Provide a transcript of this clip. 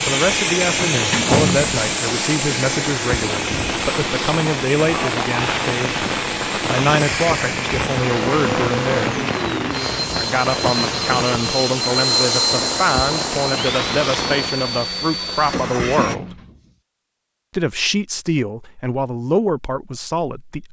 For the rest of the afternoon and all of that night I received his messages regularly, but with the coming of daylight they began to fade. By 9 o'clock I could get only a word here and there. I got up on the counter and told Uncle Emsley that the signs pointed to the devastation of the fruit crop of the world. Of sheet steel, and while the lower part was solid, the